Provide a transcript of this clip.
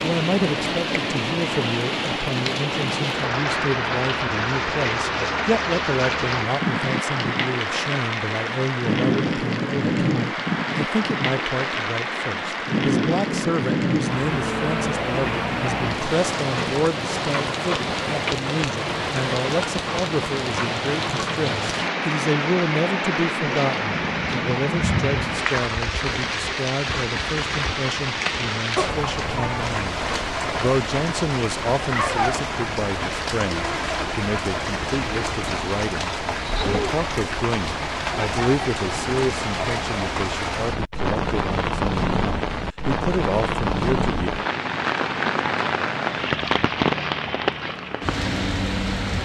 What I might have expected to hear from you upon your entrance into a new state of life at a new place, yet recollecting, not without some degree of shame, that I owe you a letter upon the overcoming, I think it my part to write first. His black servant, whose name is Francis Barber, has been pressed on board the stout frigate Captain Angel, and our lexicographer is in great distress. It is a rule never to be forgotten, that whatever strikes a traveler should be described by the first impression he remains fresh upon the mind. Though Johnson was often solicited by his friends to make a complete list of his writings, and talked of doing it, I believe with a serious intention that they should all be collected on his own account, he put it off from year to year.